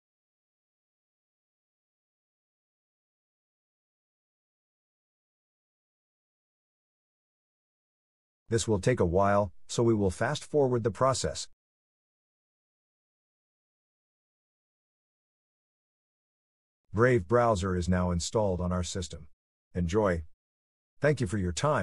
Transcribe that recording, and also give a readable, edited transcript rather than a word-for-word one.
This will take a while, so we will fast forward the process. Brave browser is now installed on our system. Enjoy. Thank you for your time.